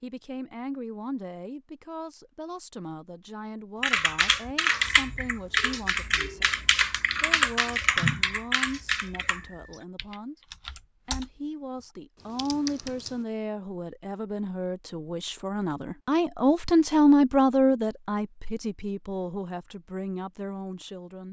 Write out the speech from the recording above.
He became angry one day because Belostoma, the giant water bug, ate something which he wanted for himself. There was but one snapping turtle in the pond, and he was the only person there who had ever been heard to wish for another. I often tell my brother that I pity people who have to bring up their own children.